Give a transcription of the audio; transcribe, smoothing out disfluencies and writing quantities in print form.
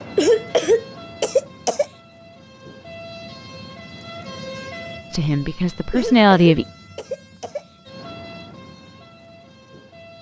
to him because the personality of